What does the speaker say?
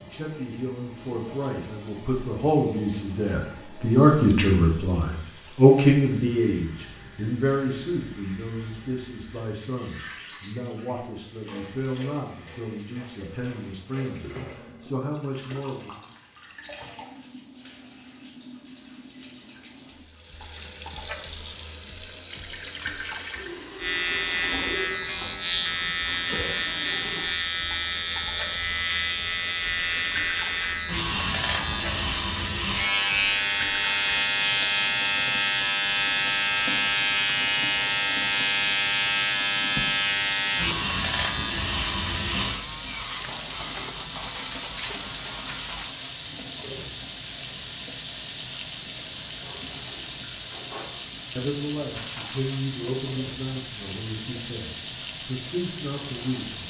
Accept ye healing forthright, I will put the whole of you to death. The Archiater replied, O King of the age, in very sooth we know that this is thy son, and thou wottest that we fail not in filling duties and tending the stranger. So how much more nevertheless, continue to open his mouth in the way of contempt, but cease not to weep.